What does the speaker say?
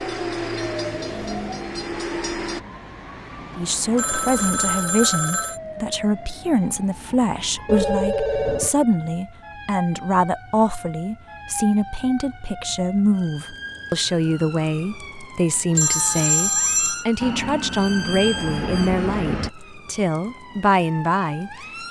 Be so present to her vision that her appearance in the flesh was like suddenly, and rather awfully, seeing a painted picture move. "I'll show you the way," they seemed to say, and he trudged on bravely in their light, till, by and by,